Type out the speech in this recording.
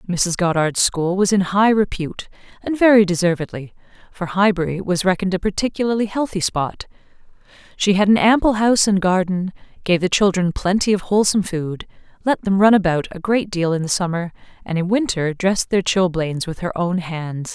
Mrs. Goddard's school was in high repute, and very deservedly, for Highbury was reckoned a particularly healthy spot. She had an ample house and garden, gave the children plenty of wholesome food, let them run about a great deal in the summer, and in winter dressed their chilblains with her own hands.